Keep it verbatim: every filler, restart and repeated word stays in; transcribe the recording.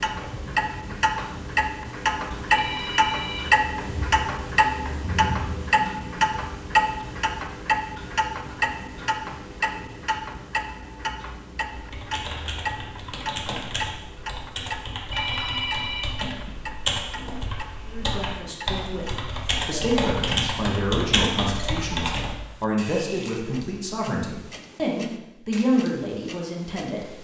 Breakfast forthwith. The state Americans, by their original constitutions, are invested with complete sovereignty. Then, the younger lady was intended.